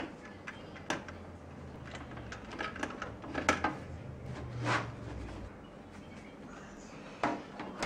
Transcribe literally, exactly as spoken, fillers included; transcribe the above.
(no speech)